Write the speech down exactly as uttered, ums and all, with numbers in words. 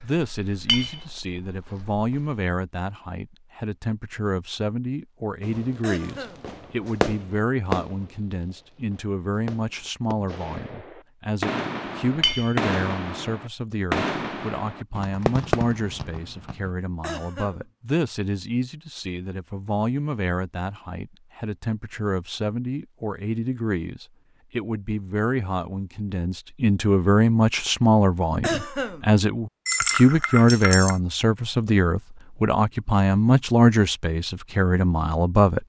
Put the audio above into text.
This, it is easy to see that if a volume of air at that height had a temperature of seventy or eighty degrees, it would be very hot when condensed into a very much smaller volume, as a cubic yard of air on the surface of the Earth would occupy a much larger space if carried a mile above it. This, it is easy to see that if a volume of air at that height had a temperature of seventy or eighty degrees, it would be very hot when condensed into a very much smaller volume, as it, a cubic yard of air on the surface of the Earth would occupy a much larger space if carried a mile above it.